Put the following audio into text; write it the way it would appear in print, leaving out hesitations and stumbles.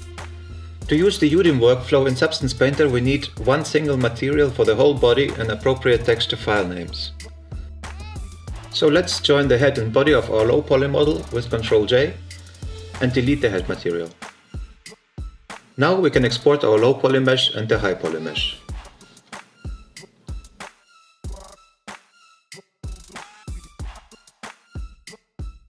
To use the UDIM workflow in Substance Painter, we need one single material for the whole body and appropriate texture file names. So let's join the head and body of our low poly model with Ctrl J and delete the head material. Now we can export our low poly mesh and the high poly mesh.